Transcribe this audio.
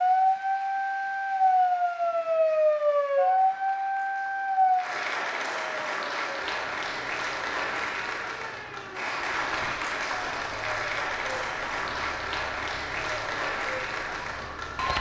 (no speech)